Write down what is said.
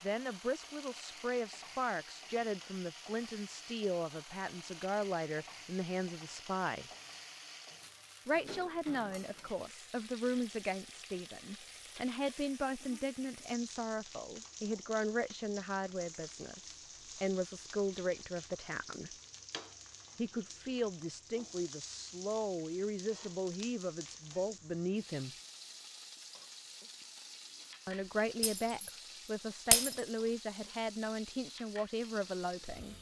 Then a brisk little spray of sparks jetted from the flint and steel of a patent cigar lighter in the hands of the spy. Rachel had known, of course, of the rumours against Stephen, and had been both indignant and sorrowful. He had grown rich in the hardware business, and was the school director of the town. He could feel distinctly the slow, irresistible heave of its bulk beneath him. Greatly aback with the statement that Louisa had had no intention whatever of eloping.